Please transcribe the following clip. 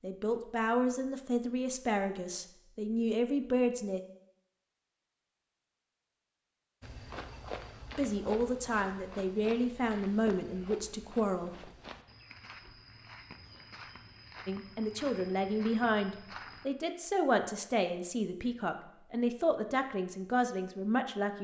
They built bowers in the feathery asparagus. They knew every bird's nest, busy all the time that they rarely found a moment in which to quarrel, and the children lagging behind. They did so want to stay and see the peacock, and they thought the ducklings and goslings were much luckier